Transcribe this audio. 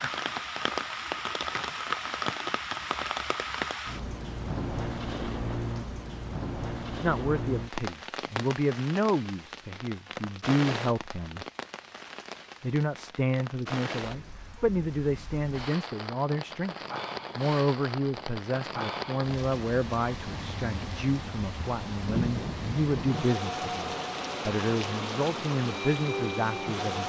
He's not worthy of pity, and will be of no use to you who do help him. They do not stand for the commercial life, but neither do they stand against it with all their strength. Moreover, he was possessed of a formula whereby to extract juice from a flattening lemon, and he would do business with them, but it is resulting in the business disasters of his